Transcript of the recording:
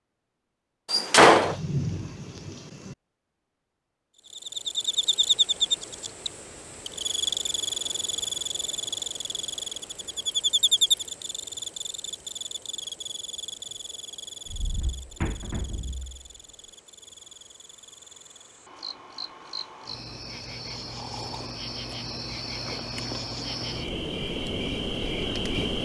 (no speech)